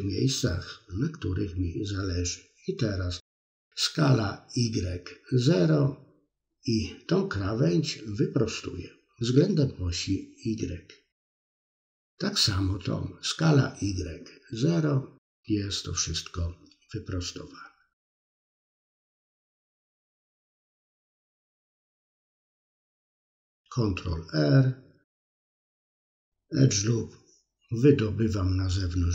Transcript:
miejscach, na których mi zależy. I teraz skala y0 i tą krawędź wyprostuję względem osi y. Tak samo tą skala y0 jest to wszystko wyprostowane. Ctrl R, Edge Loop, wydobywam na zewnątrz